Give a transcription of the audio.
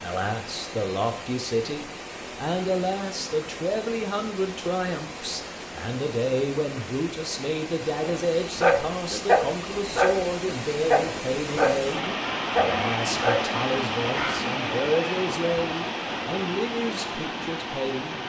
Alas the lofty city, and alas the trebly 100 triumphs, and the day when Brutus made the dagger's edge surpass the conqueror's sword in bearing pain away. Alas for Tully's voice, and Virgil's lay, and Livy's pictured pain,